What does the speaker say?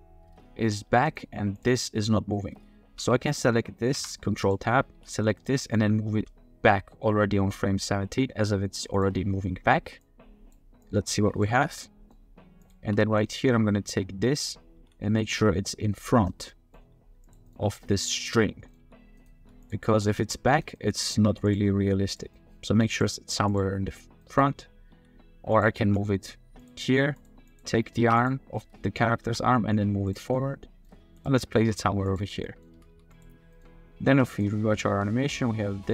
is back and this is not moving. So I can select this, Control Tab, select this, and then move it back already on frame 70 as if it's already moving back. Let's see what we have. And then right here, I'm going to take this and make sure it's in front of this string, because if it's back, it's not really realistic. So make sure it's somewhere in the front, or I can move it here, take the arm of the character's arm and then move it forward. And let's place it somewhere over here. Then if we rewatch our animation, we have this.